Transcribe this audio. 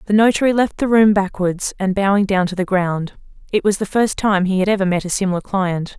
The notary left the room backwards and bowing down to the ground. It was the first time he had ever met a similar client.